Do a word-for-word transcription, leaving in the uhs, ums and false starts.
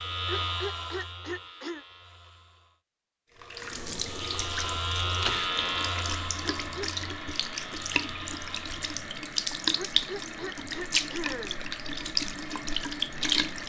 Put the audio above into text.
(no speech)